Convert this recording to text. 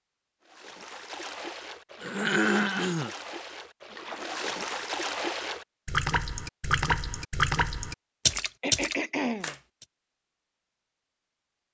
(no speech)